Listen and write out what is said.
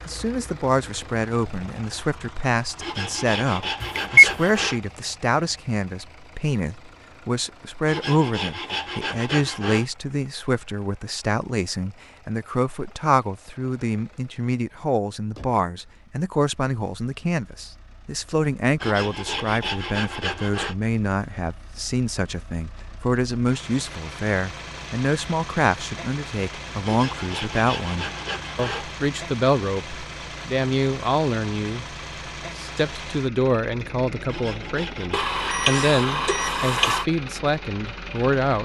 As soon as the bars were spread open and the Swifter passed and set up, a square sheet of the stoutest canvas, painted, was spread over them, the edges laced to the Swifter with the stout lacing, and the crowfoot toggled through the intermediate holes in the bars and the corresponding holes in the canvas. This floating anchor I will describe for the benefit of those who may not have seen such a thing, for it is a most useful affair, and no small craft should undertake a long cruise without one. Oh, reach the bell rope. Damn you, I'll learn you. Stepped to the door and called a couple of brakemen, and then, as the speed slackened, roared out,